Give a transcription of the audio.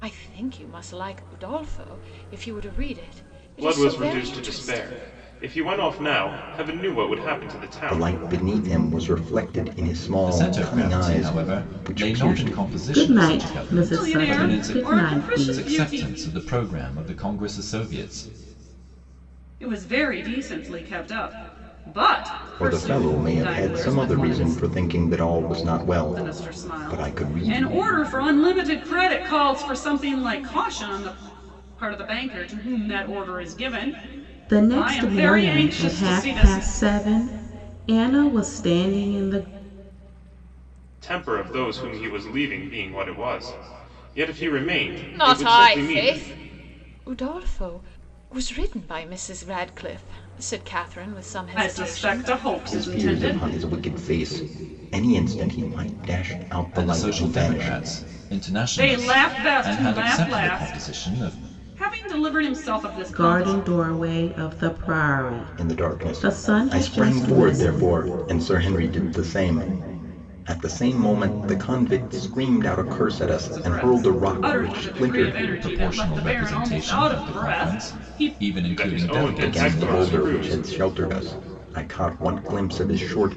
I think you must like Udolpho, if you were to read it. Blood was reduced to despair. If he went off now, heaven knew what would happen to the town. The light beneath him was reflected in his small, cunning eyes, however, which pierced it. Good night, Mrs. Sutton. Good night, His acceptance of the program of the Congress of Soviets. It was very decently kept up. But or the fellow may have had some other reason for thinking that all was not well. But I could read. An order for unlimited credit calls for something like caution on the part of the banker to whom that order is given. The next morning at 7:30, Anna was standing in the temper of those whom he was leaving being what it was. Yet if he remained, not I, Faith. Udolpho was written by Mrs. Radcliffe, said Catherine with some hesitation. I suspect a hoax is intended. Upon his wicked face. Any instant he might dash out the light social Democrats, internationalists, they laugh best and had accepted the proposition of having delivered himself of this garden doorway of the Priory. In the darkness, the sun I sprang forward, therefore, and Sir Henry did the same. At the same moment, the convict screamed out a curse at us and hurled a rock which splintered. Proportional representation of the conference, even including delegates against the boulder which had sheltered us. I caught one glimpse of his short